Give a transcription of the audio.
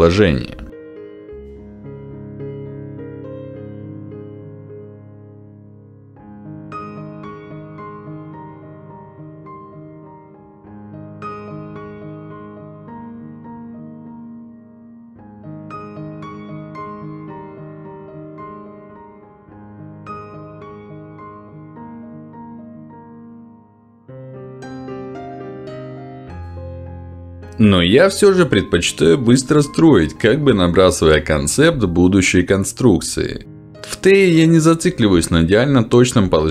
положение. Но я все же предпочитаю быстро строить, как бы набрасывая концепт будущей конструкции. В Тее я не зацикливаюсь на идеально точном положении